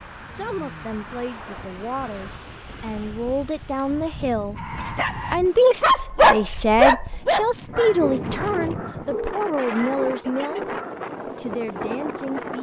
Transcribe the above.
Some of them played with the water and rolled it down the hill. "And this," they said, "shall speedily turn the poor old miller's mill to their dancing feet."